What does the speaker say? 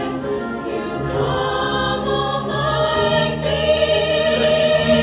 (no speech)